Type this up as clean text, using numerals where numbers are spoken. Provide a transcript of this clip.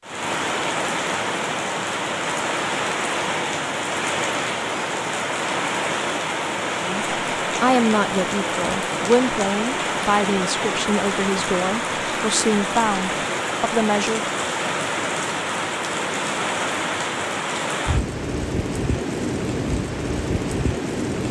I am not your equal. Gwynplaine, by the inscription over his door, was soon found of the measure.